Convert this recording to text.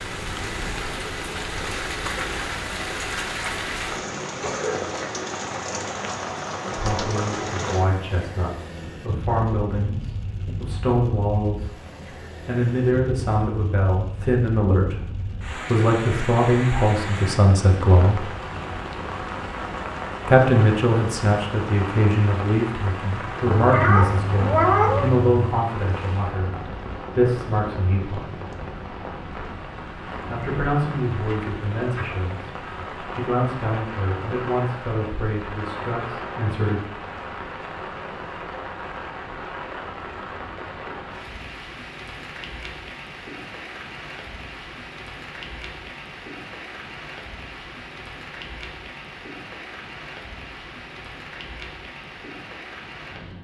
Wide chestnut, of farm buildings, of stone walls, and in midair the sound of a bell, thin and alert, was like the throbbing pulse of the sunset glow. Captain Mitchell had snatched at the occasion of leave-taking to remark to Mrs. Gill, in a low confidential mutter, "This marks a new one." After pronouncing these words with immense assurance, he glanced down at her and at once fell a prey to distress and sort of